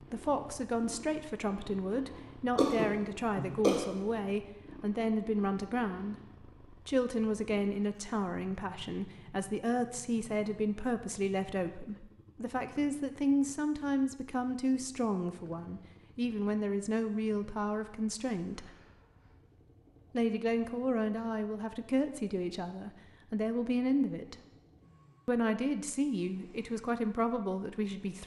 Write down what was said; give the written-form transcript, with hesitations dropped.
The fox had gone straight for Trumpeton Wood, not daring to try the gorse on the way, and then had been run to ground. Chiltern was again in a towering passion, as the earths, he said, had been purposely left open. The fact is that things sometimes become too strong for one, even when there is no real power of constraint. Lady Glencore and I will have to curtsy to each other, and there will be an end of it. When I did see you, it was quite improbable that we should be